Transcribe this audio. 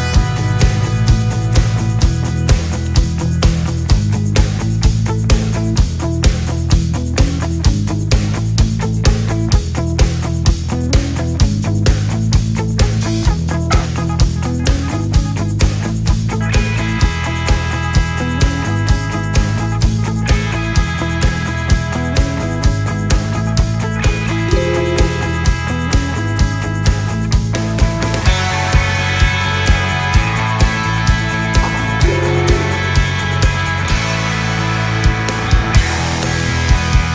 (no speech)